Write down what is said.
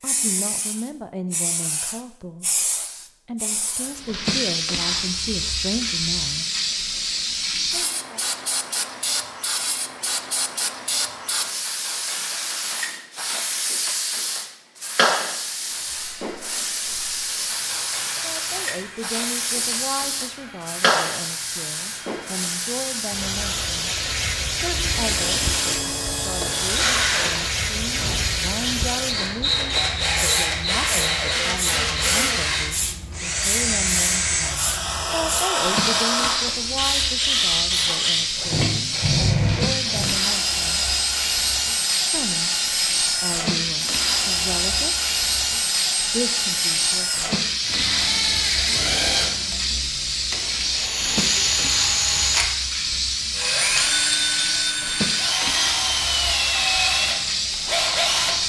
I do not remember anyone named Carthor, and I scarcely feel that I can see a stranger now. They ate the donuts with a wise disregard of their own experience and enjoyed them immensely. Certain elders, started roots, wine jars and mooses, but did nothing but caviar and hamburgers, and carrying on men to them. But they ate the donuts with a wise disregard of their own experience and enjoyed them immensely. Sonny, are you a relative? This can be different.